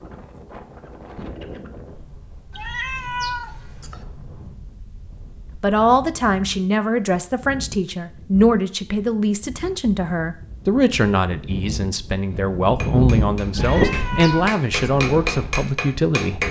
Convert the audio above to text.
But all the time she never addressed the French teacher, nor did she pay the least attention to her. The rich are not at ease in spending their wealth only on themselves, and lavish it on works of public utility.